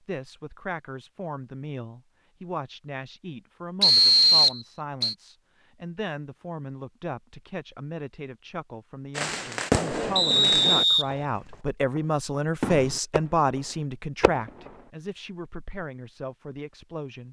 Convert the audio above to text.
This, with crackers, formed the meal. He watched Nash eat for a moment of solemn silence, and then the foreman looked up to catch a meditative chuckle from the youngster. Miss Tolliver did not cry out, but every muscle in her face and body seemed to contract, as if she were preparing herself for the explosion.